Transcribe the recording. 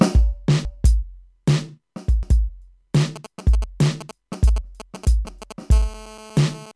(no speech)